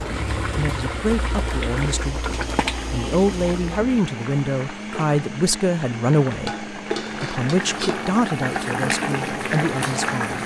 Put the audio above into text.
and there was a great uproar in the street, and the old lady, hurrying to the window, cried that Whisker had run away, upon which Kit darted out to the rescue, and the others followed.